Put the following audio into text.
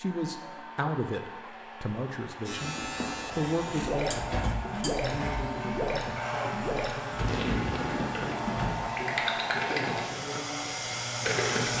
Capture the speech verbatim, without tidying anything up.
She was out of it. To Marcher's vision, her work was over.